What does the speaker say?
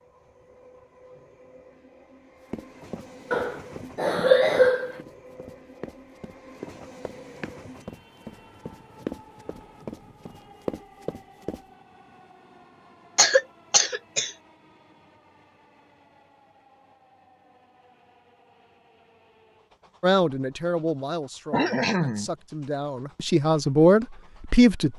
Around in a terrible maelstrom that sucked him down. She has aboard, peeved